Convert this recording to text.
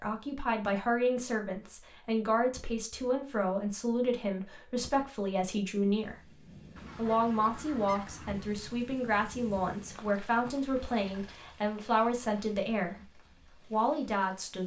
occupied by hurrying servants, and guards paced to and fro and saluted him respectfully as he drew near. Along mossy walks and through sweeping grassy lawns, where fountains were playing and flowers scented the air, Wali Dad stood